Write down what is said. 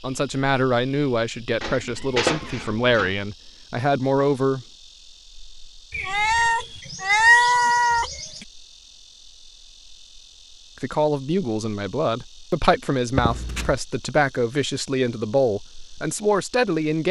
On such a matter I knew I should get precious little sympathy from Larry, and I had, moreover, the call of bugles in my blood. The pipe from his mouth pressed the tobacco viciously into the bowl, and swore steadily in